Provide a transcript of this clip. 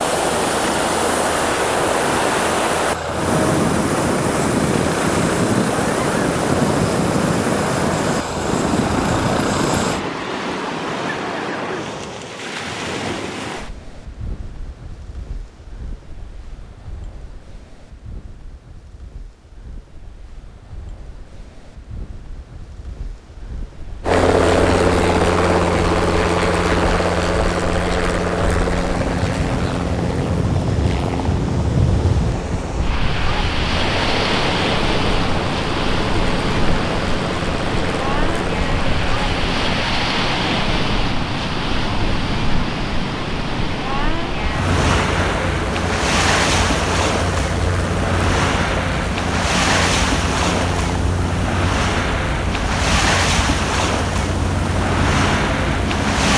(no speech)